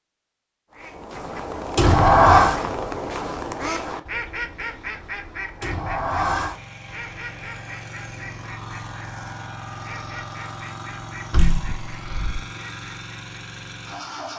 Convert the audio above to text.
(no speech)